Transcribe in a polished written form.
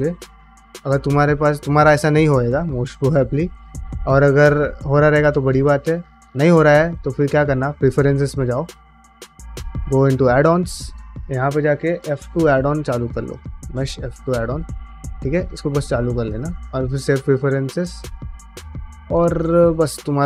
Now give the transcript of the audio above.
अगर तुम्हारा ऐसा नहीं होएगा मोस्ट प्रोबेबली, और अगर हो रहा रहेगा तो बड़ी बात है। नहीं हो रहा है तो फिर क्या करना, प्रेफरेंसेस में जाओ, गो इनटू एड ऑन्स, यहाँ पे जाके F2 एड ऑन चालू कर लो, मैश F2 एड ऑन, ठीक है। इसको बस चालू कर लेना और फिर सेव प्रेफरेंसेस, और बस तुम्हारा